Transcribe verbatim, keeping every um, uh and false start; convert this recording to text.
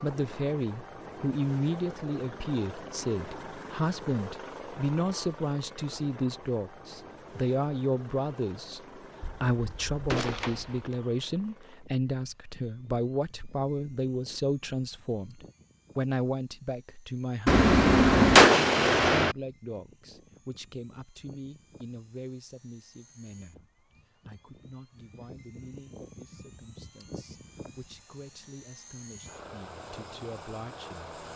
But the fairy, who immediately appeared, said, "Husband, be not surprised to see these dogs. They are your brothers." I was troubled at this declaration and asked her by what power they were so transformed. When I went back to my house, black dogs, which came up to me in a very submissive manner. I could not divine the meaning of this circumstance, which greatly astonished me to, to oblige him.